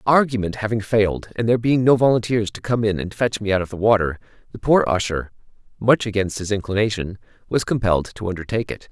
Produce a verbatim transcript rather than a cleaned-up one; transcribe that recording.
Argument having failed, and there being no volunteers to come in and fetch me out of the water, the poor usher, much against his inclination, was compelled to undertake it.